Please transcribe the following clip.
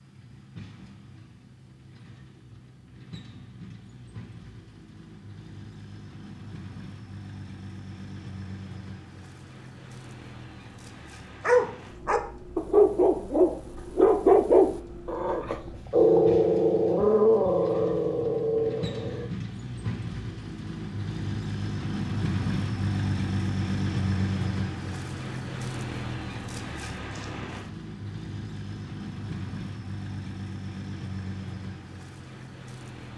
(no speech)